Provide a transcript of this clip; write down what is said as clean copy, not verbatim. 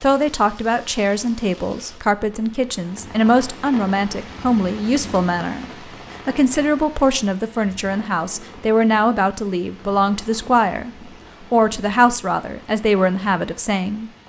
So they talked about chairs and tables, carpets and kitchens, in a most unromantic, homely, useful manner. A considerable portion of the furniture in the house they were now about to leave belonged to the Squire, or to the house rather, as they were in the habit of saying.